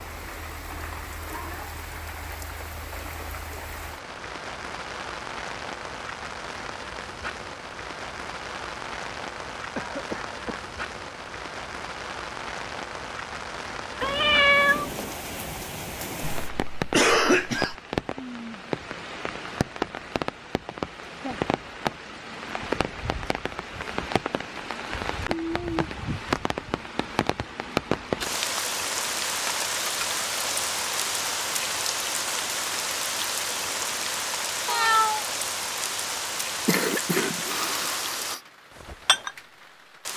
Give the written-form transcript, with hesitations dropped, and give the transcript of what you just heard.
(no speech)